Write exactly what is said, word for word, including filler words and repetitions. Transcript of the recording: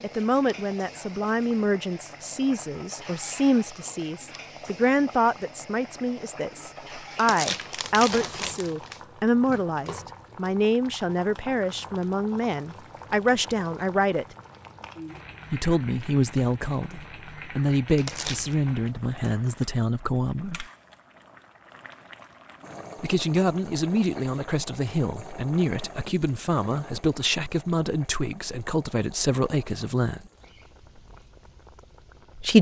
At the moment when that sublime emergence ceases, or seems to cease, the grand thought that smites me is this: I, Albert Fitzhugh, am immortalized. My name shall never perish from among men. I rush down, I write it. He told me he was the alcalde, and that he begged to surrender into my hands the town of Coamo. The kitchen garden is immediately on the crest of the hill, and near it a Cuban farmer has built a shack of mud and twigs and cultivated several acres of land.